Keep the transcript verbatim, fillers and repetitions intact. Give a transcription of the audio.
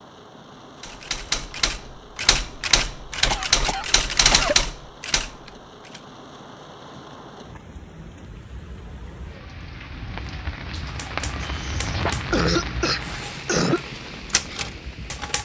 (no speech)